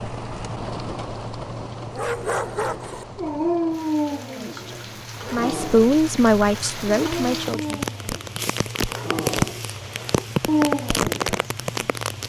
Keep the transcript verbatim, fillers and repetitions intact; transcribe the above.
My spoons, my wife's throat, my children.